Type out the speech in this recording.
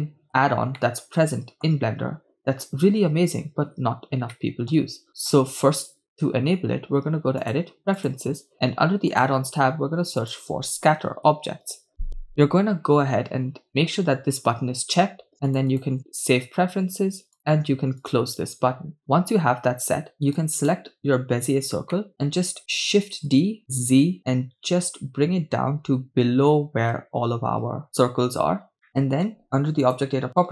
add-on that's present in Blender that's really amazing, but not enough people use. So first, to enable it, we're going to go to Edit, Preferences, and under the Add-ons tab, we're going to search for Scatter Objects. You're going to go ahead and make sure that this button is checked, and then you can save preferences and you can close this button. Once you have that set, you can select your Bezier circle and just Shift D, Z, and just bring it down to below where all of our circles are. And then under the Object Data Properties,